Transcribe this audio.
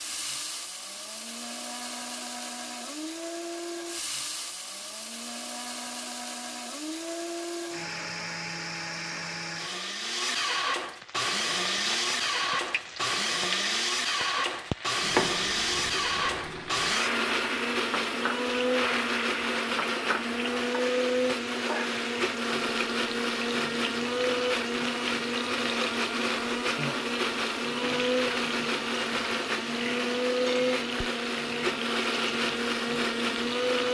(no speech)